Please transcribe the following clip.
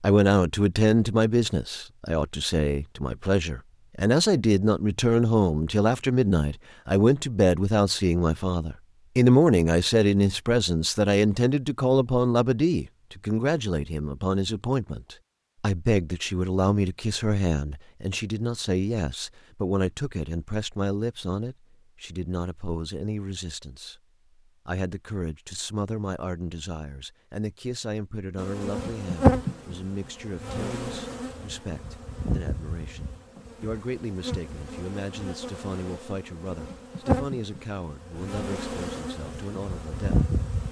I went out to attend to my business, I ought to say, to my pleasure, and as I did not return home till after midnight, I went to bed without seeing my father. In the morning I said in his presence that I intended to call upon Labadie to congratulate him upon his appointment. I begged that she would allow me to kiss her hand, and she did not say yes, but when I took it and pressed my lips on it, she did not oppose any resistance. I had the courage to smother my ardent desires, and the kiss I imprinted on her lovely hand was a mixture of tenderness, respect, and admiration. You are greatly mistaken if you imagine that Steffani will fight your brother. Steffani is a coward who will never expose himself to an honorable death.